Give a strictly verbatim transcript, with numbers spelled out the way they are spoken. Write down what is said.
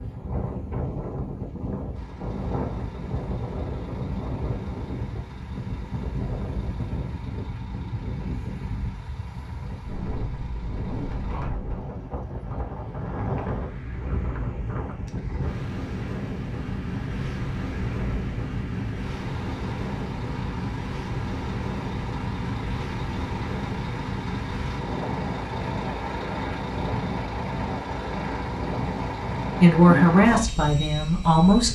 and were harassed by them almost